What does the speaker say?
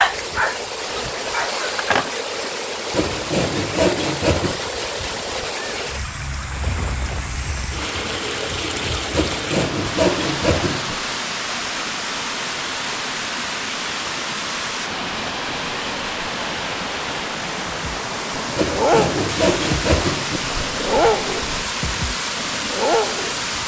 (no speech)